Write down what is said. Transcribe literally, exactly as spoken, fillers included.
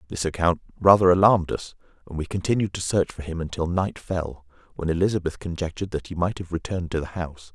This account rather alarmed us, and we continued to search for him until night fell, when Elizabeth conjectured that he might have returned to the house.